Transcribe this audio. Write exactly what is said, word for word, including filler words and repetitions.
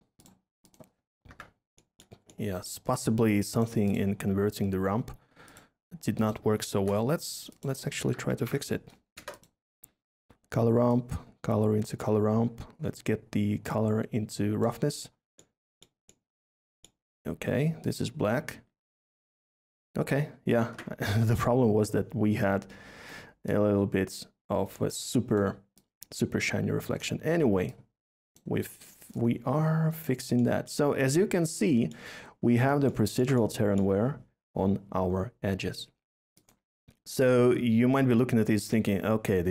Yes, possibly something in converting the rump did not work so well. Let's let's actually try to fix it. Color rump, color into color rump. Let's get the color into roughness. Okay, this is black. Okay, yeah, the problem was that we had a little bit of a super, super shiny reflection. Anyway, we we are fixing that. So as you can see, we have the procedural terrain wear on our edges. So you might be looking at this thinking, okay,